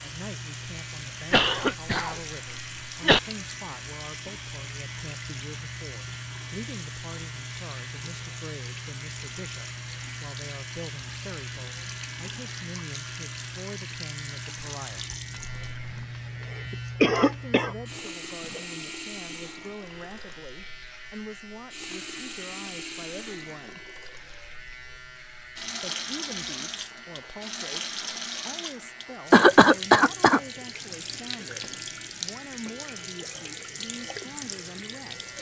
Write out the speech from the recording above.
At night we camped on the banks of the Colorado River, on the same spot where our boat party had camped the year before, leaving the party in charge of Mr. Graves and Mr. Bishop while they are building a ferry boat. I take some Indians to explore the canyon of the Paria. Captain's vegetable garden in the can was growing rapidly and was watched with eager eyes by everyone. But even beets, or pulses, always felt, though not always actually sounded, one or more of these beats being stronger than the rest.